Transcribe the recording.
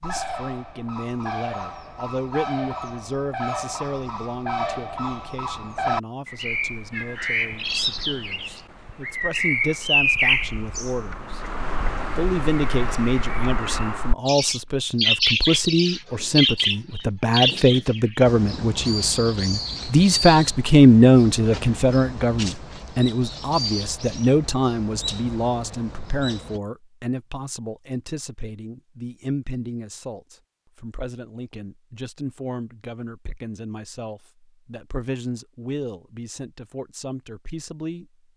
This frank and manly letter, although written with the reserve necessarily belonging to a communication from an officer to his military superiors, expressing dissatisfaction with orders, fully vindicates Major Anderson from all suspicion of complicity or sympathy with the bad faith of the government which he was serving. These facts became known to the Confederate government, and it was obvious that no time was to be lost in preparing for, and if possible, anticipating the impending assault. From President Lincoln, just informed Governor Pickens and myself that provisions will be sent to Fort Sumter peaceably